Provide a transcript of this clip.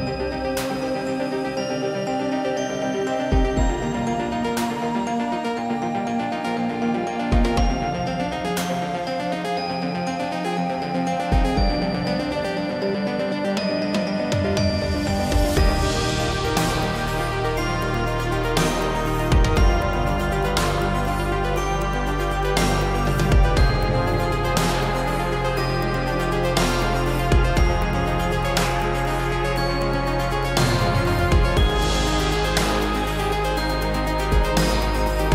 (no speech)